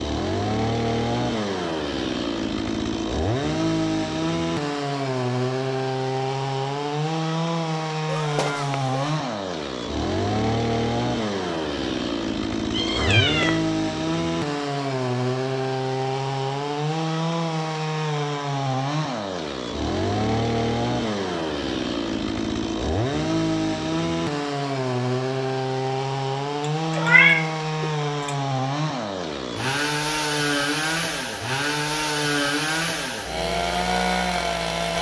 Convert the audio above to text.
(no speech)